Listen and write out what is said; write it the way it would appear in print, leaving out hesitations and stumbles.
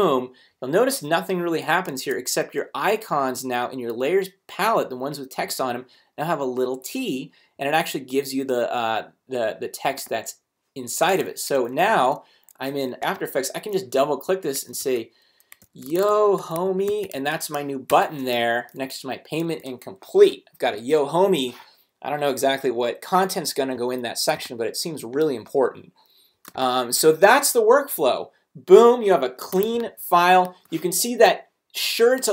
Boom, you'll notice nothing really happens here except your icons now in your layers palette, the ones with text on them, now have a little T, and it actually gives you the text that's inside of it. So now I'm in After Effects, I can just double click this and say, yo homie, and that's my new button there next to my payment and complete. I've got a yo homie. I don't know exactly what content's going to go in that section, but it seems really important. So that's the workflow. Boom, you have a clean file. You can see that sure it's